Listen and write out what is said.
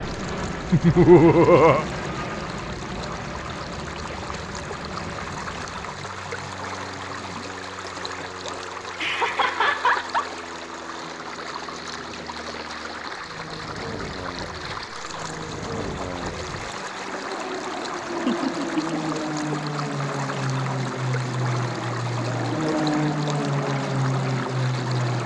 (no speech)